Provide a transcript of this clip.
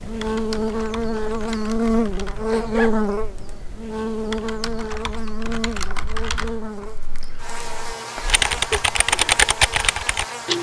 (no speech)